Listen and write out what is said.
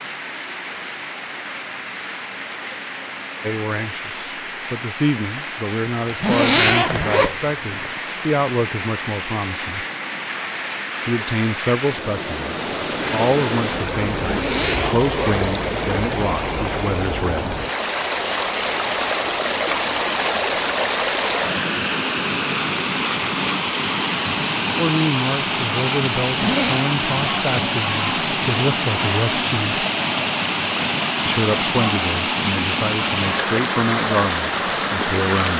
They were anxious. But this evening, though we're not as far advanced as I expected, the outlook is much more promising. We obtained several specimens, all of much the same type, close-grained granite rock which weathers red. Courtney marches over the belt of stone-tossed bastions. It looks like a rough sea. It showed up splendidly, and I decided to make straight for Mount Darling and sail around